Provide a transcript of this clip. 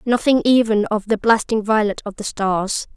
nothing even of the blasting violet of the stars.